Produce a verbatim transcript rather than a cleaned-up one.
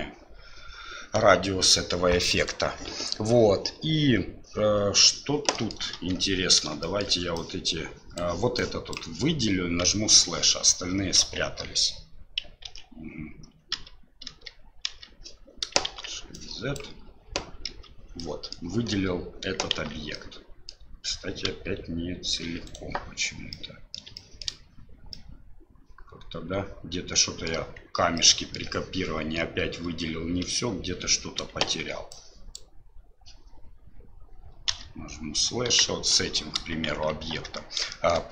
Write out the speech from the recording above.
радиус этого эффекта. Вот. И э, что тут интересно? Давайте я вот эти, э, вот этот вот выделю и нажму слэш. Остальные спрятались. Z. Вот. Выделил этот объект. Кстати, опять не целиком почему-то. Как-то, да, где-то что-то я камешки при копировании опять выделил не все, где-то что-то потерял. Нажму слэш вот с этим, к примеру, объектом.